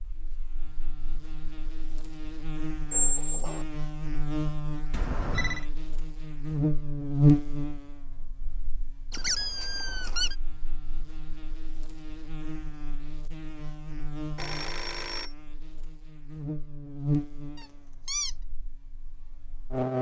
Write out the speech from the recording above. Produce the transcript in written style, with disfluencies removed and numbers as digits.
(no speech)